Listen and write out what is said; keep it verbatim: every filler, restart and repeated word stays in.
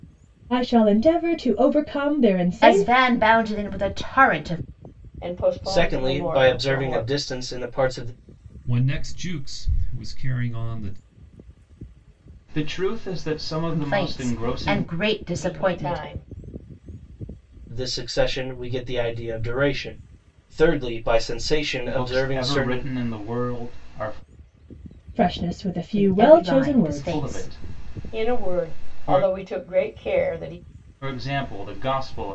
I shall endeavor to overcome their insane... As Van bounded in with a torrent of... and postponed... Secondly, by observing a distance in the parts of the... When next Jukes was carrying on the... The truth is that some of the most engrossing... and great disappointment... this succession, we get the idea of duration. Thirdly, by sensation, observing ever certain... written in the world are... freshness with a few well-chosen words. Full of it. In a word, although we took great care that he... For example, the Gospel